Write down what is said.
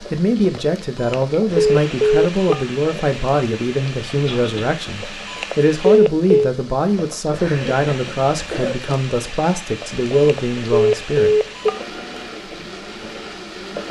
It may be objected that although this might be credible of the glorified body of even the human resurrection, it is hard to believe that the body which suffered and died on the cross could become thus plastic to the will of the indwelling Spirit.